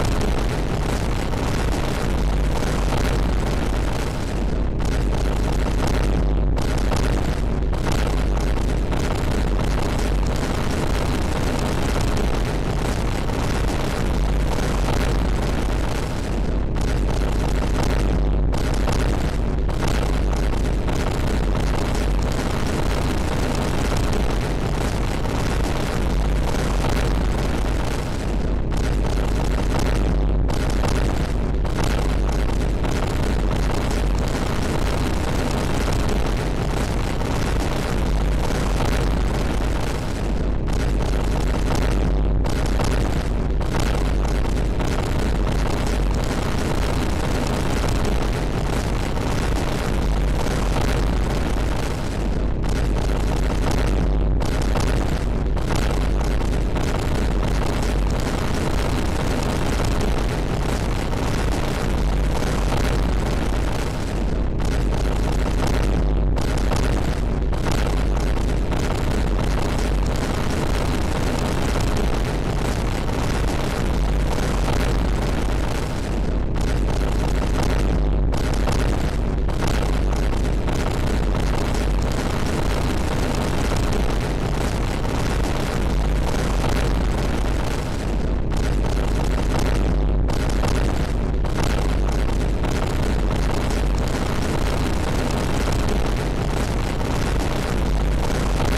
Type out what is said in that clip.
(no speech)